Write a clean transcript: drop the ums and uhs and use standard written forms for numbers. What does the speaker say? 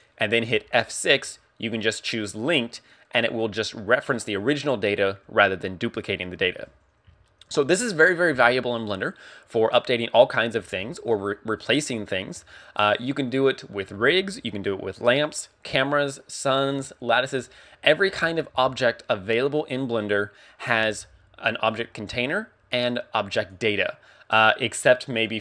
and then hit F6, you can just choose linked, and it will just reference the original data rather than duplicating the data. So this is very, very valuable in Blender for updating all kinds of things or replacing things. You can do it with rigs, you can do it with lamps, cameras, suns, lattices. Every kind of object available in Blender has an object container and object data, except maybe